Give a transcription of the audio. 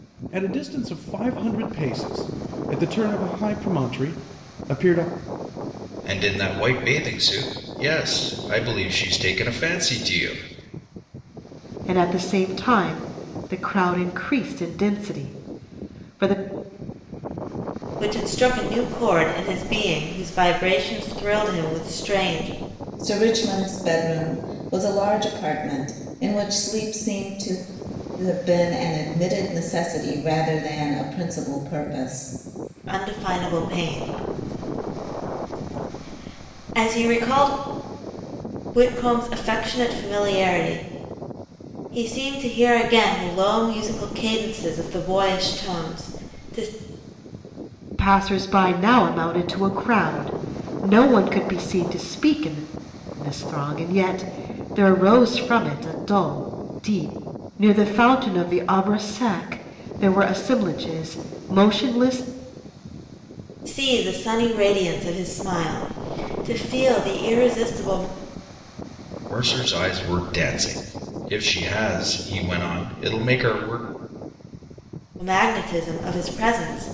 At a distance of 500 paces, at the turn of a high promontory, appeared a... And in that white bathing suit, yes, I believe she's taken a fancy to you. And at the same time, the crowd increased in density, which had struck a new chord in his being, whose vibrations thrilled him with strange... Sir Richmond's bedroom was a large apartment, in which sleep seemed to have been an admitted necessity rather than a principal purpose. Undefinable pain. As he recalled Whitcomb's affectionate familiarity, he seemed to hear again the low musical cadences of the boyish tones. Passers-by now amounted to a crowd. No one could be seen to speak in this throng, and yet there arose from it a dull, deep. Near the fountain of the Arbre Sec, there were assemblages, motionless. See the sunny radiance of his smile, to feel the irresistible... Mercer's eyes were dancing. If she has, he went on, it'll make her work. Magnetism of his presence.